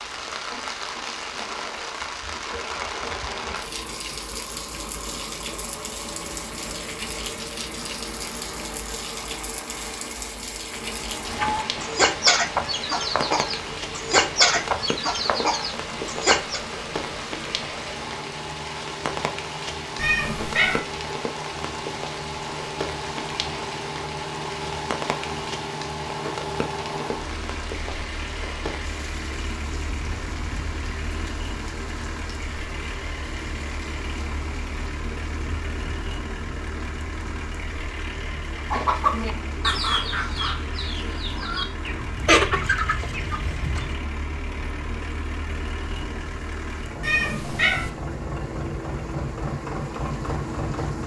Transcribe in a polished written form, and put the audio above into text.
(no speech)